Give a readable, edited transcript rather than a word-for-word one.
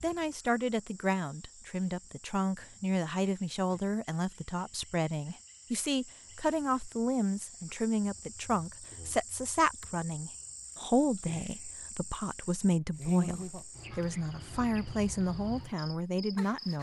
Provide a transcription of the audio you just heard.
Then I started at the ground, trimmed up the trunk near the height of my shoulder, and left the top spreading. You see, cutting off the limbs and trimming up the trunk sets the sap running. Whole day, the pot was made to boil. There was not a fireplace in the whole town where they did not know